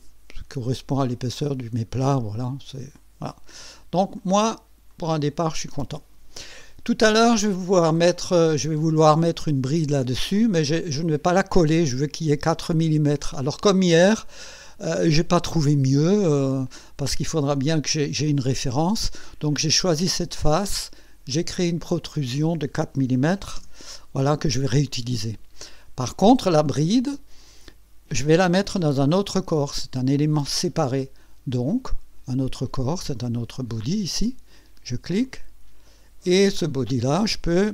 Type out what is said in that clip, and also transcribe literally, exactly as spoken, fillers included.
correspond à l'épaisseur du méplat, voilà, voilà. Donc moi, pour un départ, je suis content. Tout à l'heure, je vais vouloir mettre, je vais vouloir mettre une bride là-dessus, mais je, je ne vais pas la coller, je veux qu'il y ait quatre millimètres. Alors comme hier, euh, je n'ai pas trouvé mieux, euh, parce qu'il faudra bien que j'ai une référence. Donc j'ai choisi cette face, j'ai créé une protrusion de quatre millimètres, voilà, que je vais réutiliser. Par contre, la bride, je vais la mettre dans un autre corps, c'est un élément séparé. Donc, un autre corps, c'est un autre body ici, je clique. Et ce body-là, je peux